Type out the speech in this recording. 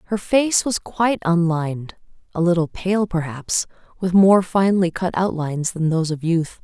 Her face was quite unlined, a little pale perhaps, with more finely cut outlines than those of youth.